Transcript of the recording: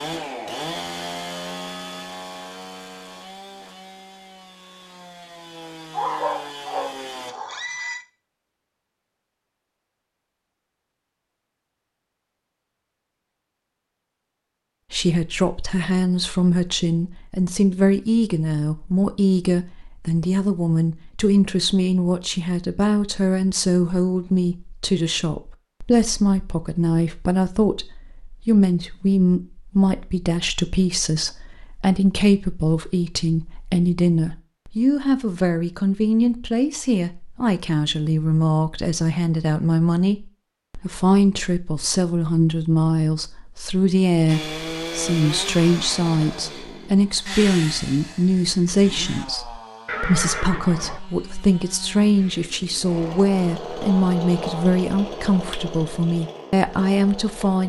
She had dropped her hands from her chin and seemed very eager now, more eager than the other woman, to interest me in what she had about her and so hold me to the shop. Bless my pocket knife, but I thought you meant we might be dashed to pieces and incapable of eating any dinner. You have a very convenient place here, I casually remarked as I handed out my money. A fine trip of several 100 miles through the air, seeing strange sights and experiencing new sensations. Mrs. Puckett would think it strange if she saw where and might make it very uncomfortable for me. Where I am to find